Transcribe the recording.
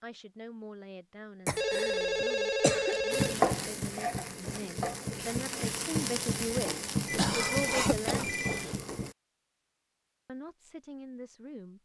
I should no more lay it down as a than that they sing bit as you wish. I'm not sitting in this room.